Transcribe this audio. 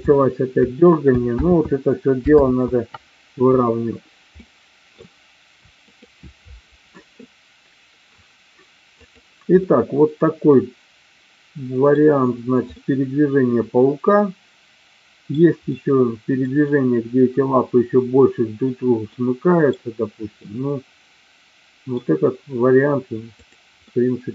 Началось опять дергание, но вот это все дело надо выравнивать. Итак, вот такой вариант, значит, передвижения паука. Есть еще передвижение, где эти лапы еще больше друг к другу смыкаются, допустим. Ну, вот этот вариант, в принципе,